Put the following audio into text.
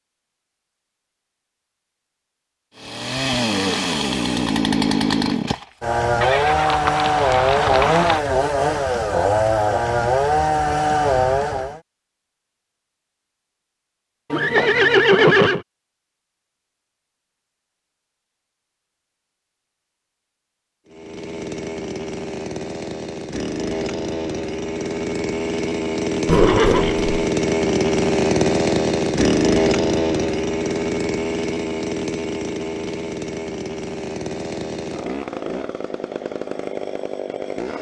(no speech)